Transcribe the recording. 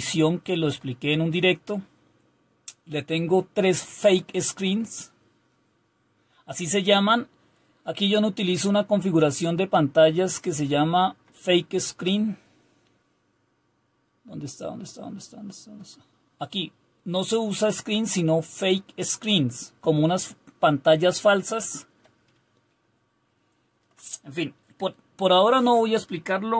que lo expliqué en un directo. Le tengo 3 fake screens. Así se llaman. Aquí yo no utilizo una configuración de pantallas que se llama fake screen. ¿Dónde está? Aquí. No se usa screen, sino fake screens. Como unas pantallas falsas. En fin. Por ahora no voy a explicarlo.